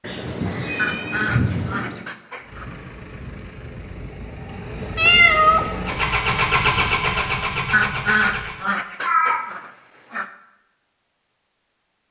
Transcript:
(no speech)